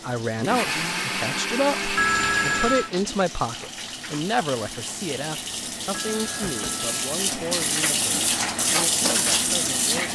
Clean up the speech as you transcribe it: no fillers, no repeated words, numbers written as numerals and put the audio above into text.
I ran out, patched it up, and put it into my pocket, and never let her see it after. Nothing to me but one poor little thing.